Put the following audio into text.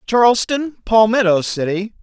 Charleston, Palmetto City,